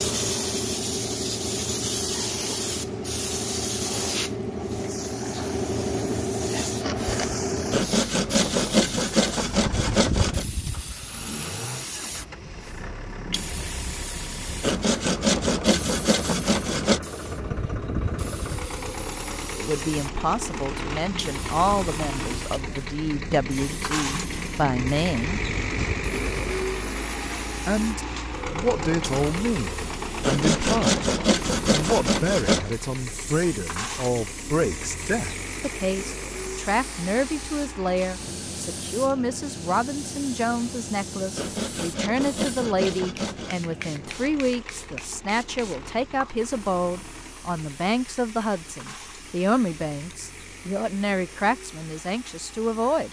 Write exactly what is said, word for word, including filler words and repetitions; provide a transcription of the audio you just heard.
It would be impossible to mention all the members of the D W T by name. And what did it all mean? And imply? And what bearing had it on Braden or Brake's death? The case track Nervy to his lair, secure Missus Robinson Jones's necklace, return it to the lady, and within three weeks the Snatcher will take up his abode on the banks of the Hudson, the only banks the ordinary cracksman is anxious to avoid.